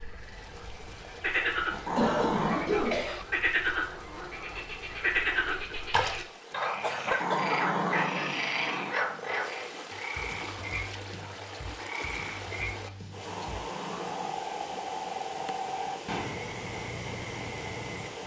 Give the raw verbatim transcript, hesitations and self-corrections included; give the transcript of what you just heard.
(no speech)